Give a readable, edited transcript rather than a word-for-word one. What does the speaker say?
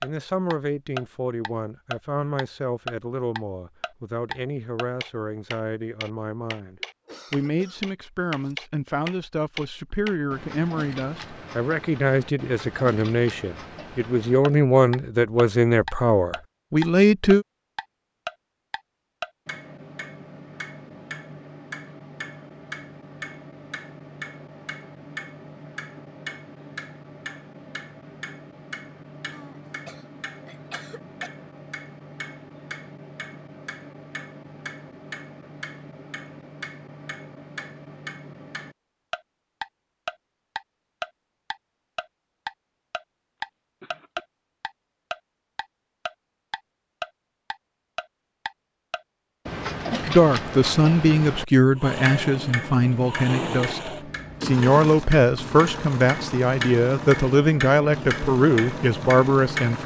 In the summer of 1841 I found myself at Littlemore, without any harass or anxiety on my mind. We made some experiments and found the stuff was superior to emery dust. I recognized it as a condemnation. It was the only one that was in their power. We laid to dark, the sun being obscured by ashes and fine volcanic dust. Señor Lopez first combats the idea that the living dialect of Peru is barbarous and